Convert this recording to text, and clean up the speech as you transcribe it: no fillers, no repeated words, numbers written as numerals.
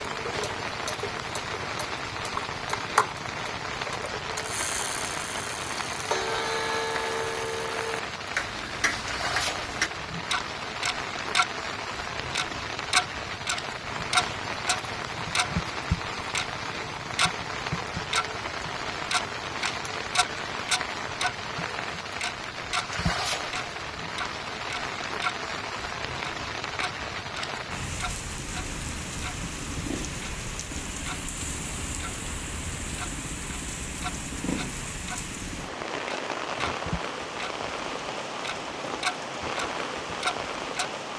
(no speech)